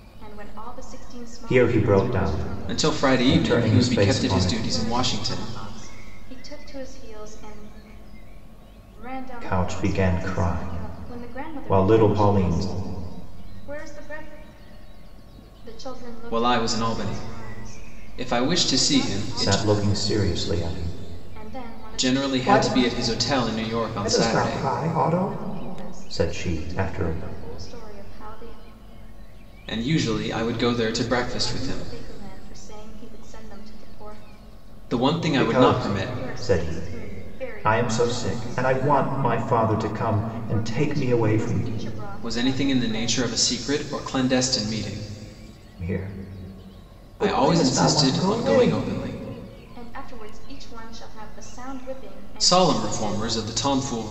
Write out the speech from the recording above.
Here he broke down. Until Friday evening, he would be kept at his duties in Washington. He took to his heels and ran down. Couch began crying, while little Pauline. Where's the bread? The children looked. While I was in Albany. If I wished to see him, sat looking seriously at him. Generally had to be at his hotel in New York on Saturday. Let us not cry, Otto, said she after a moment. And usually I would go there to breakfast with him. The one thing I would not permit, said he, I am so sick, and I want my father to come and take me away from you, was anything in the nature of a secret or clandestine meeting. Here. I always insisted on going openly. And afterwards each one shall have a sound whipping. Solemn reformers of the tomfool